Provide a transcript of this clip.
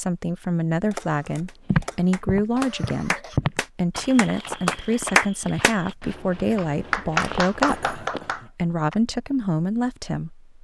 something from another flagon, and he grew large again. In 2 minutes and 3 seconds and a half before daylight, the ball broke up, and Robin took him home and left him.